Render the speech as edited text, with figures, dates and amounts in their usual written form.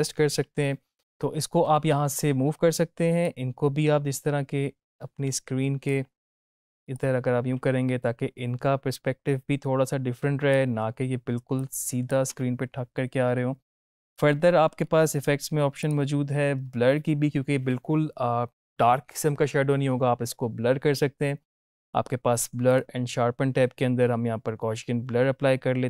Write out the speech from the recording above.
Adjust कर सकते हैं। तो इसको आप यहाँ से मूव कर सकते हैं, इनको भी आप इस तरह के अपनी स्क्रीन के इधर अगर आप यूँ करेंगे ताकि इनका पर्सपेक्टिव भी थोड़ा सा डिफरेंट रहे, ना कि ये बिल्कुल सीधा स्क्रीन पे ठक करके आ रहे हो। फर्दर आपके पास इफ़ेक्ट्स में ऑप्शन मौजूद है ब्लर की भी, क्योंकि बिल्कुल डार्क किस्म का शेडो नहीं होगा, आप इसको ब्लर कर सकते हैं। आपके पास ब्लर एंड शार्पन टैब के अंदर हम यहाँ पर गॉसियन ब्लर अप्लाई कर लेते